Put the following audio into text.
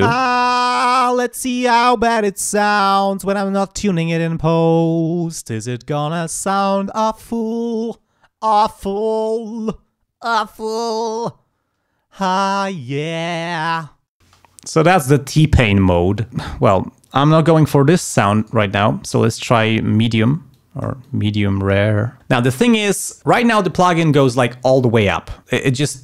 Let's see how bad it sounds when I'm not tuning it in post. Is it gonna sound awful? Awful. Awful. Yeah. So that's the T-Pain mode. Well, I'm not going for this sound right now, so let's try medium or medium rare. Now the thing is, right now the plugin goes like all the way up. It just